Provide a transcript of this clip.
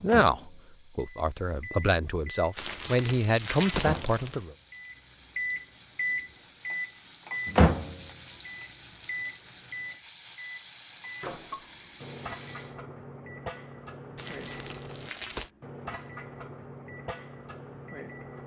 "Now," quoth Arthur a bland to himself, when he had come to that part of the room.